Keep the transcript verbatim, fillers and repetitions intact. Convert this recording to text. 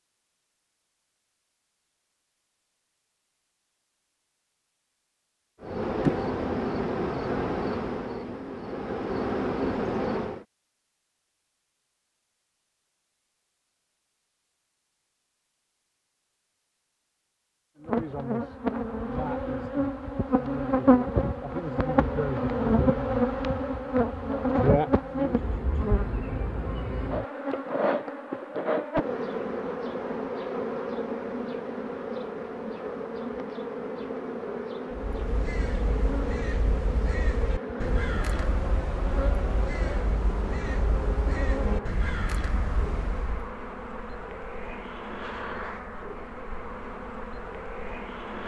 The noise on this mat is the, I think it's the version. Yeah.